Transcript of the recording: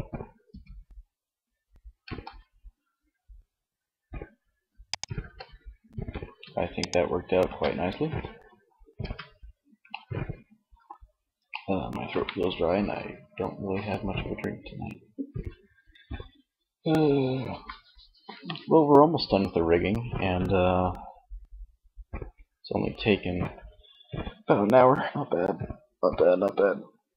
I think that worked out quite nicely. My throat feels dry and I don't really have much of a drink tonight. Well, we're almost done with the rigging, and it's only taken about an hour. Not bad. Not bad, not bad.